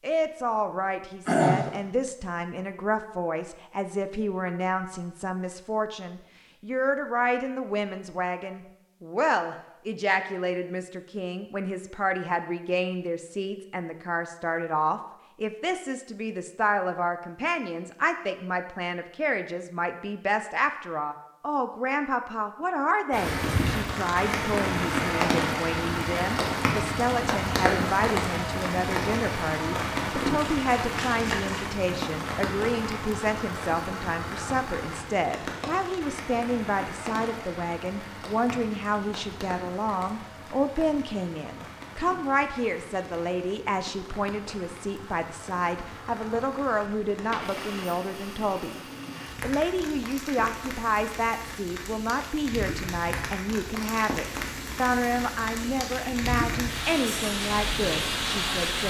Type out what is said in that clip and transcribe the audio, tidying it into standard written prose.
"It's all right," he said, and this time in a gruff voice, as if he were announcing some misfortune. "You're to ride in the women's wagon." "Well," ejaculated Mr. King, when his party had regained their seats and the car started off, "if this is to be the style of our companions, I think my plan of carriages might be best after all." "Oh, Grandpapa, what are they?" she cried, pulling his hand and pointing to them. The skeleton had invited him to another dinner party, but Toby had declined the invitation, agreeing to present himself in time for supper instead. While he was standing by the side of the wagon, wondering how he should get along, old Ben came in. "Come right here," said the lady, as she pointed to a seat by the side of a little girl who did not look any older than Toby. "The lady who usually occupies that seat will not be here tonight, and you can have it." "Goneril, I never imagined anything like this," she said